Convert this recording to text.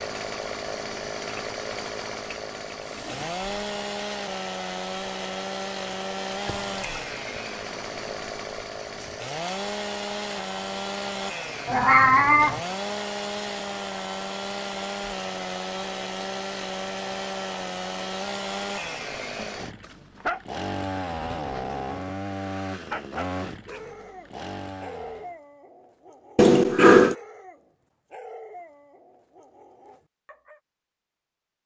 (no speech)